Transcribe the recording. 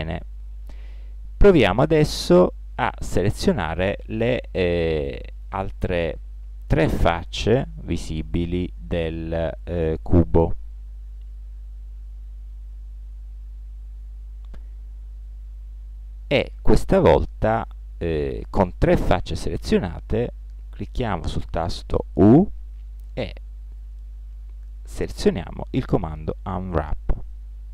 Bene, proviamo adesso a selezionare le altre 3 facce visibili del cubo. E questa volta con 3 facce selezionate clicchiamo sul tasto U e selezioniamo il comando Unwrap.